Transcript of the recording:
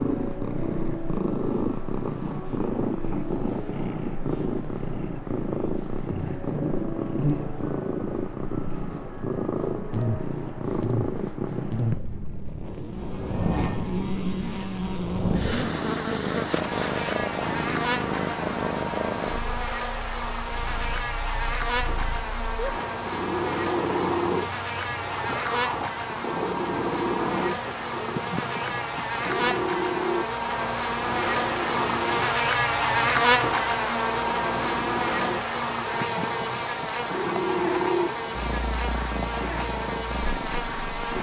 (no speech)